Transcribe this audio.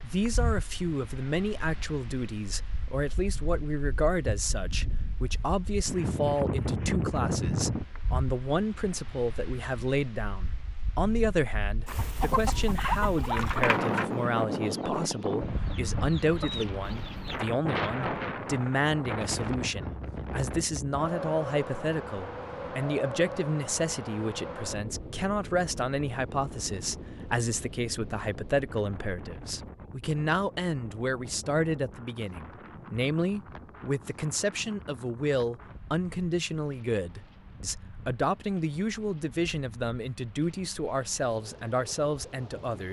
These are a few of the many actual duties, or at least what we regard as such, which obviously fall into two classes, on the one principle that we have laid down. On the other hand, the question how the imperative of morality is possible is undoubtedly one, the only one, demanding a solution, as this is not at all hypothetical, and the objective necessity which it presents cannot rest on any hypothesis, as is the case with the hypothetical imperatives. We can now end where we started at the beginning, namely, with the conception of a will unconditionally good, adopting the usual division of them into duties to ourselves and to others.